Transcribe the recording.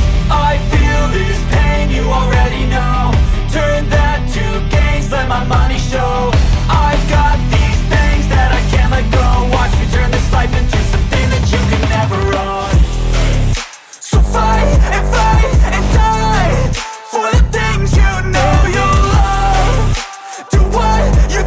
I feel this pain, you already know. Turn that to gains, let my money show. I've got these things that I can't let go. Watch me turn this life into something that you can never own. So fight and die for the things you know you love. Do what you